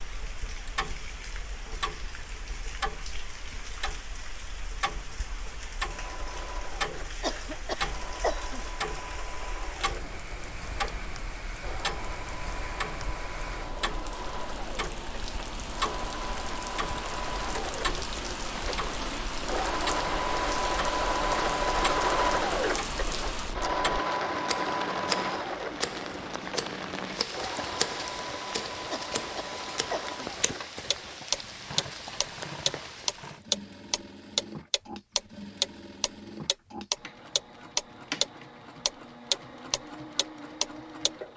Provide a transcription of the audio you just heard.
(no speech)